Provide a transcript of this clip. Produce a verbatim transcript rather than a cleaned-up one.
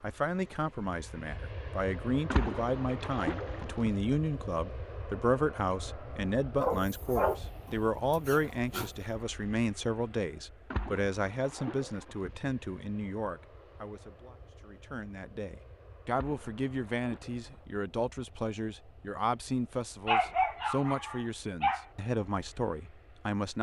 I finally compromised the matter by agreeing to divide my time between the Union Club, the Brevoort House, and Ned Buntline's quarters. They were all very anxious to have us remain several days, but as I had some business to attend to in New York, I was obliged to return that day. God will forgive your vanities, your adulterous pleasures, your obscene festivals, so much for your sins. Ahead of my story, I must now